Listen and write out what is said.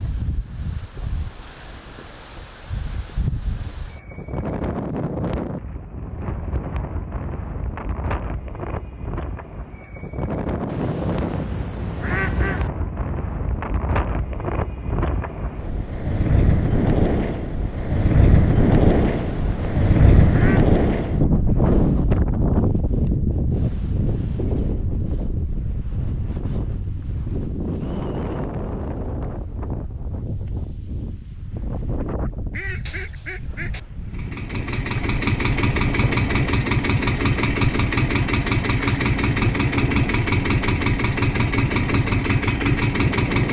(no speech)